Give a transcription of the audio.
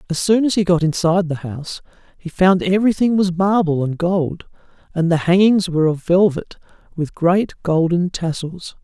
As soon as he got inside the house, he found everything was marble and gold, and the hangings were of velvet with great golden tassels.